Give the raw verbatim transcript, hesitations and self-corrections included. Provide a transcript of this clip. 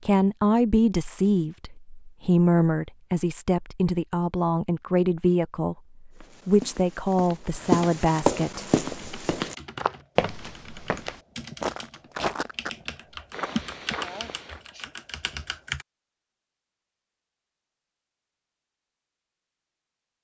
"Can I be deceived?" he murmured as he stepped into the oblong and grated vehicle which they call the Salad Basket.